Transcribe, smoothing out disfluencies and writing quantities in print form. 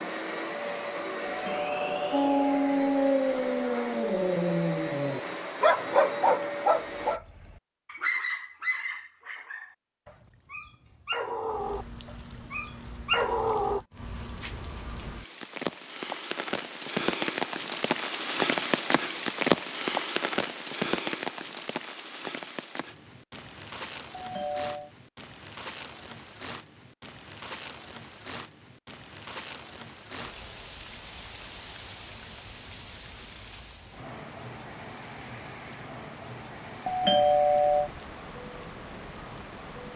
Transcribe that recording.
(no speech)